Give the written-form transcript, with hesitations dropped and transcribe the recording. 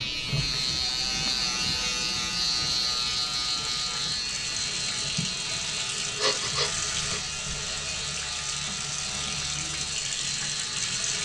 (no speech)